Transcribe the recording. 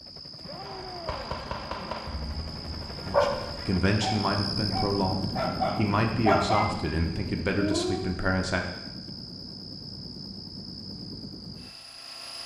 Convention might have been prolonged. He might be exhausted and think it better to sleep in Paris